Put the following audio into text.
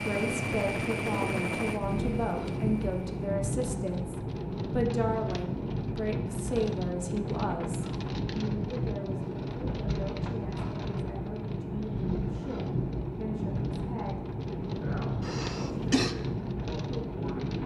Grace begged her father to launch a boat and go to their assistance, but Darling, great sailor as he was, knew that there was no chance of his ever reaching the ship, and shook his head.